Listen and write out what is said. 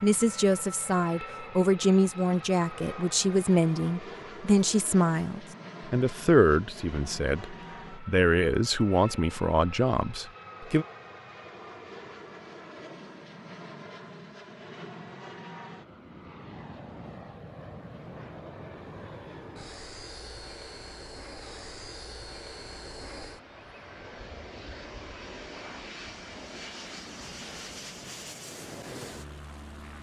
Mrs. Joseph sighed over Jimmy's worn jacket, which she was mending. Then she smiled. And a third, Stephen said, there is who wants me for odd jobs.